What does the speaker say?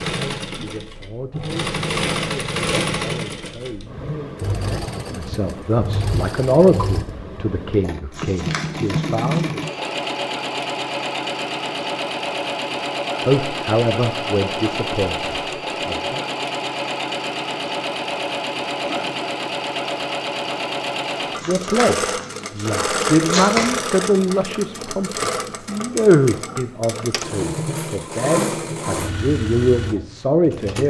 Myself thus, like an oracle to the King of Kings, he is found. Both, however, were disappointed. The flood, did madam to the luscious pomp. No, of the two, but then, as you will be sorry to hear,